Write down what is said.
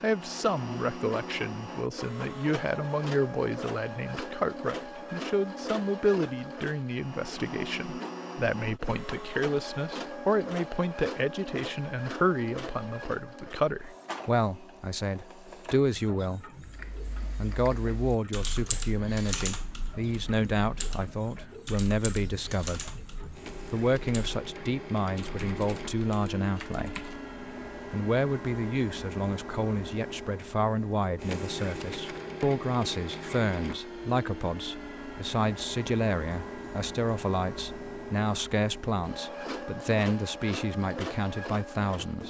I have some recollection, Wilson, that you had among your boys a lad named Cartwright, who showed some ability during the investigation. That may point to carelessness, or it may point to agitation and hurry upon the part of the cutter. Well, I said, do as you will, and God reward your superhuman energy. These, no doubt, I thought, will never be discovered. The working of such deep mines would involve too large an outlay. And where would be the use as long as coal is yet spread far and wide near the surface? Tall grasses, ferns, lycopods, besides sigillaria, asterophilites, now scarce plants, but then the species might be counted by thousands.